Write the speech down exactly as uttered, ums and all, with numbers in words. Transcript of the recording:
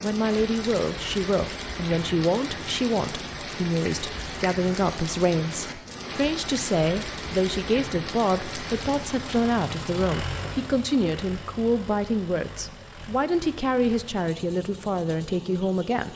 When my lady will, she will, and when she won't, she won't, he mused, gathering up his reins. Strange to say, though she gazed at Bob, her thoughts had flown out of the room. He continued in cool, biting words. "Why don't he carry his charity a little farther and take you home again?